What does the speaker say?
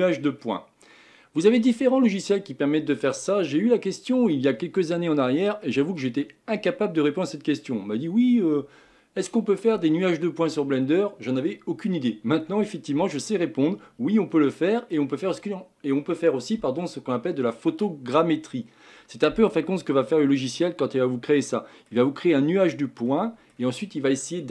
de points. Vous avez différents logiciels qui permettent de faire ça. J'ai eu la question il y a quelques années en arrière et j'avoue que j'étais incapable de répondre à cette question. On m'a dit oui, est-ce qu'on peut faire des nuages de points sur Blender? J'en avais aucune idée. Maintenant, effectivement, je sais répondre. Oui, on peut le faire et on peut faire aussi ce qu'on appelle de la photogrammétrie. C'est un peu en fin de compte ce que va faire le logiciel quand il va vous créer ça. Il va vous créer un nuage de points et ensuite il va essayer